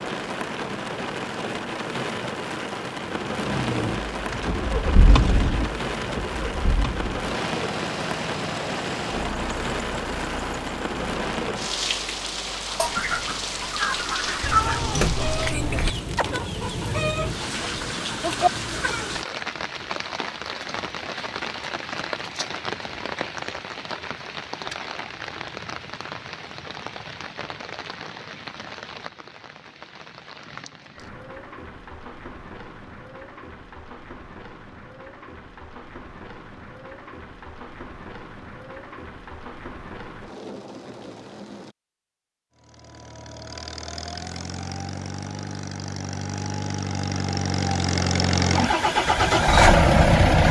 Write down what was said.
(no speech)